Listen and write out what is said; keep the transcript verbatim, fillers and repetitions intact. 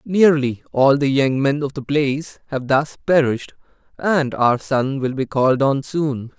Nearly all the young men of the place have thus perished, and our son will be called on soon.